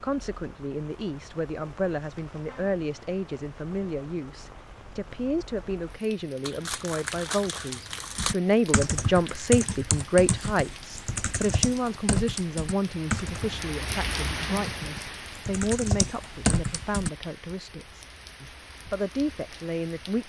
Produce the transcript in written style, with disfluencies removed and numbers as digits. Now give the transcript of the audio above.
Consequently, in the East, where the umbrella has been from the earliest ages in familiar use, it appears to have been occasionally employed by vaulters to enable them to jump safely from great heights. But if Schumann's compositions are wanting in superficially attractive brightness, they more than make up for it in their profounder characteristics. But the defect lay in the weak